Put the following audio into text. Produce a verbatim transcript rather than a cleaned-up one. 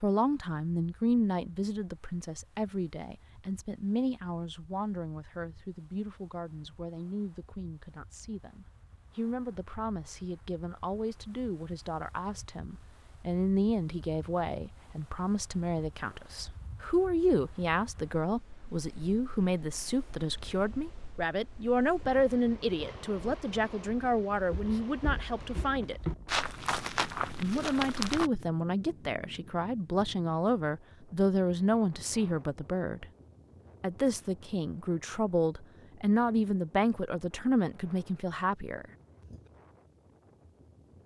For a long time, the Green Knight visited the princess every day, and spent many hours wandering with her through the beautiful gardens where they knew the queen could not see them. He remembered the promise he had given always to do what his daughter asked him, and in the end he gave way, and promised to marry the countess. "Who are you?" he asked the girl. "Was it you who made the soup that has cured me?" "Rabbit, you are no better than an idiot to have let the jackal drink our water when he would not help to find it." "And what am I to do with them when I get there?" she cried, blushing all over, though there was no one to see her but the bird. At this the king grew troubled, and not even the banquet or the tournament could make him feel happier.